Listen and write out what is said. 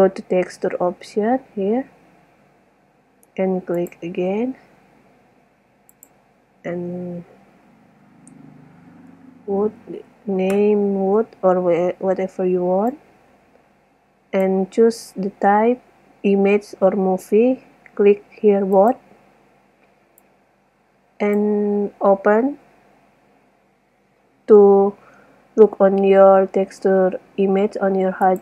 Go to texture option here and click again and wood, name wood or whatever you want, and choose the type image or movie. Click here both and open to look on your texture image on your hard